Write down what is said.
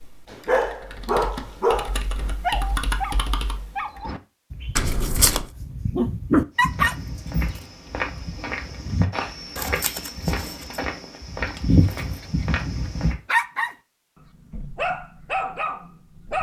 (no speech)